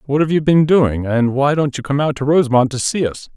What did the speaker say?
What have you been doing, and why don't you come out to Rosemont to see us?